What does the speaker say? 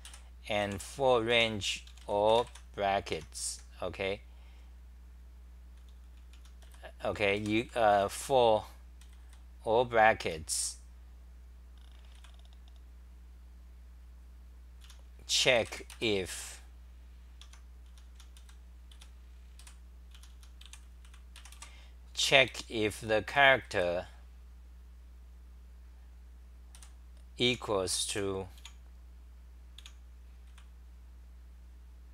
and for range of brackets. Okay, you for all brackets, check if the character equals to